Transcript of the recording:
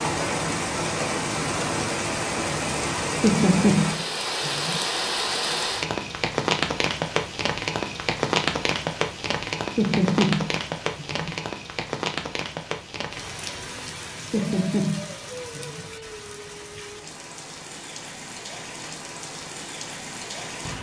(no speech)